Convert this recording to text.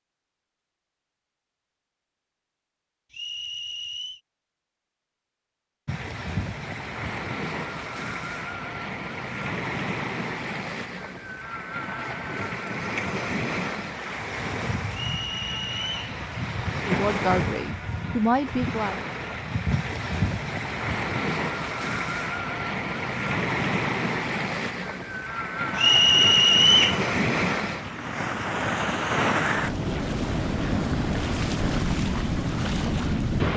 Reward guardrail. You might be quiet.